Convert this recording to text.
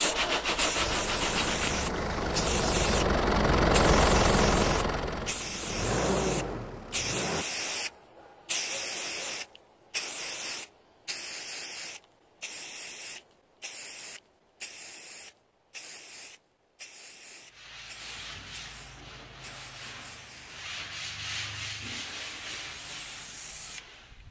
(no speech)